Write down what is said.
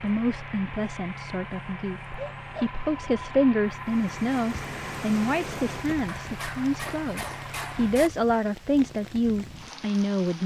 a most unpleasant sort of goop. He pokes his fingers in his nose and wipes his hands to tie his clothes. He does a lot of things that you, I know, would